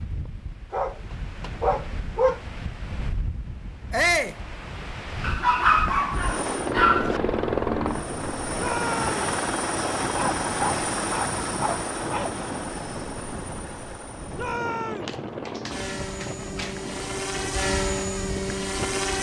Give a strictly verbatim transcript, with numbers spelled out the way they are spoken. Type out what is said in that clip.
Hey!